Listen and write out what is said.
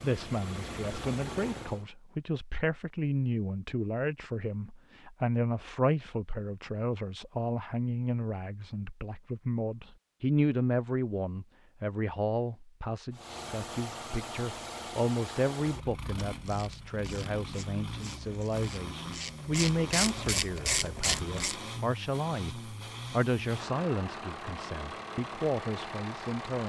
This man was dressed in a greatcoat, which was perfectly new and too large for him, and in a frightful pair of trousers, all hanging in rags and black with mud. He knew them every one, every hall, passage, statue, picture, almost every book in that vast treasure house of ancient civilization. "Will you make answer, dearest Hypatia, or shall I? Or does your silence give consent?" He caught his face in turn.